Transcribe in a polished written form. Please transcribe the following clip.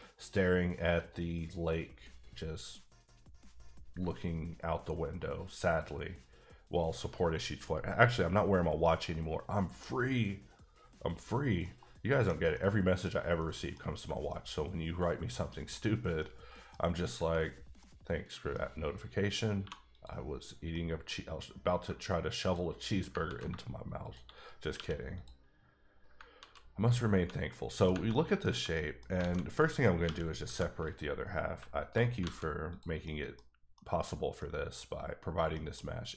staring at the lake, just looking out the window sadly while support is sheets flying. Actually, I'm not wearing my watch anymore. I'm free. I'm free. You guys don't get it. Every message I ever receive comes to my watch. So when you write me something stupid, I'm just like, thanks for that notification. I was eating I was about to try to shovel a cheeseburger into my mouth. Just kidding. I must remain thankful. So we look at this shape, and the first thing I'm going to do is just separate the other half. Thank you for making it possible for this by providing this mesh.